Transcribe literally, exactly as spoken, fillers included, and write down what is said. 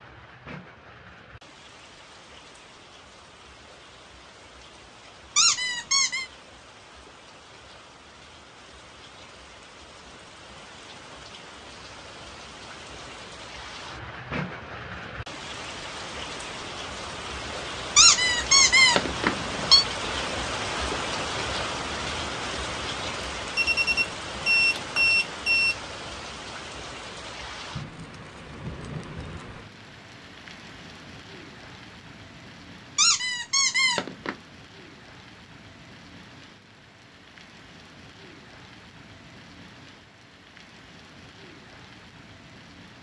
(no speech)